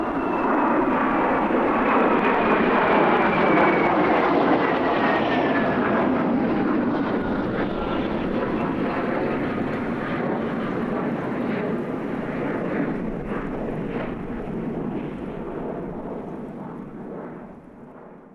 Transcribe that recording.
(no speech)